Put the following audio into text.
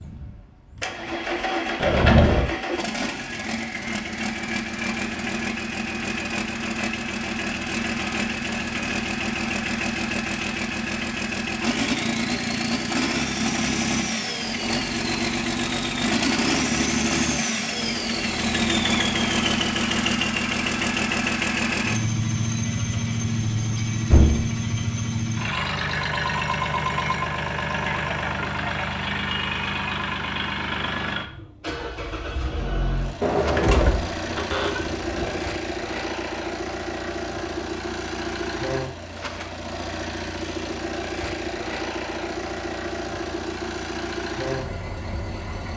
(no speech)